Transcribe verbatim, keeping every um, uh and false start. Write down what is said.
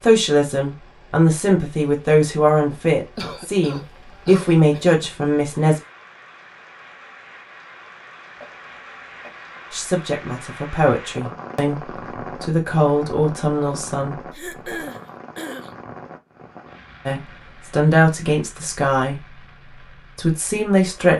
Socialism and the sympathy with those who are unfit seem, if we may judge from Miss Nesbitt's subject matter for poetry, to the cold autumnal sun, stand out against the sky. 'Twould seem they stretch